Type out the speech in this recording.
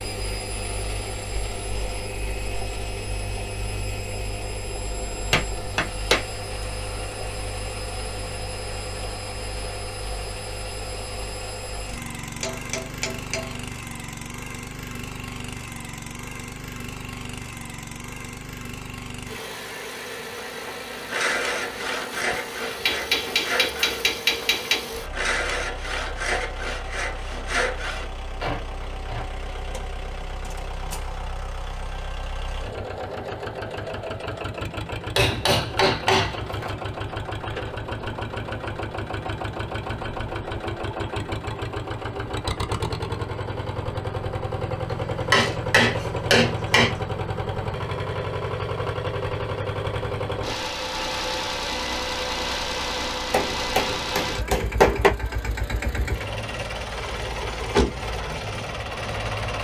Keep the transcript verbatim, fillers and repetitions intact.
(no speech)